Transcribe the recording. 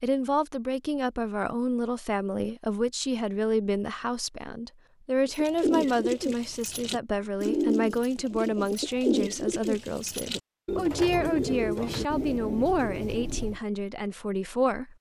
It involved the breaking up of our own little family, of which she had really been the house band, the return of my mother to my sisters at Beverly, and my going to board among strangers as other girls did. Oh dear, we shall be no more in 1844.